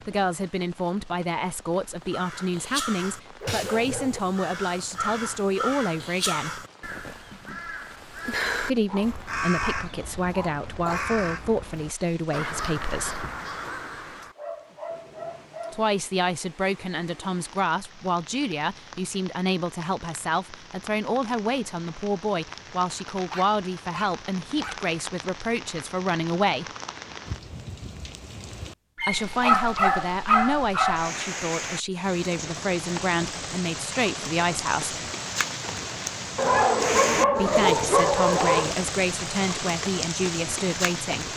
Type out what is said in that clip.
The girls had been informed by their escorts of the afternoon's happenings, but Grace and Tom were obliged to tell the story all over again. Good evening, and the pickpocket swaggered out while Foyle thoughtfully stowed away his papers. Twice the ice had broken under Tom's grasp, while Julia, who seemed unable to help herself, had thrown all her weight on the poor boy, while she called wildly for help and heaped Grace with reproaches for running away. I shall find help over there, I know I shall, she thought as she hurried over the frozen ground and made straight for the ice house. Be thanked, said Tom Gray as Grace returned to where he and Julia stood waiting.